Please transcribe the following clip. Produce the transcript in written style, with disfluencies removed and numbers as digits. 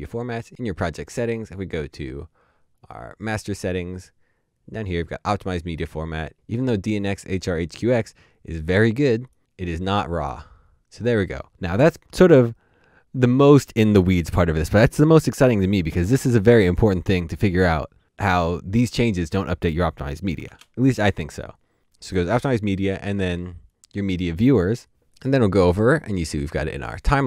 formats in your project settings. If we go to our master settings, down here, we've got optimized media format. Even though DNX HRHQX is very good, it is not RAW. So there we go. Now that's sort of the most in the weeds part of this, but that's the most exciting to me because this is a very important thing to figure out, how these changes don't update your optimized media. At least I think so. So it goes optimized media and then your media viewers. And then we'll go over and you see we've got it in our timeline.